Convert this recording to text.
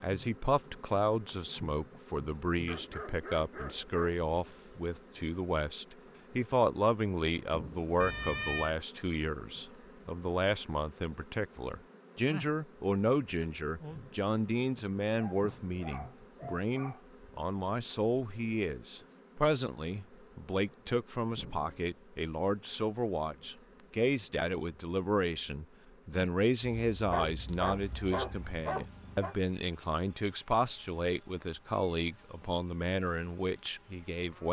As he puffed clouds of smoke for the breeze to pick up and scurry off with to the west, he thought lovingly of the work of the last 2 years, of the last month in particular. Ginger or no ginger, John Dean's a man worth meeting. Grain, on my soul, he is. Presently, Blake took from his pocket a large silver watch, gazed at it with deliberation, then raising his eyes, nodded to his companion. Have been inclined to expostulate with his colleague upon the manner in which he gave way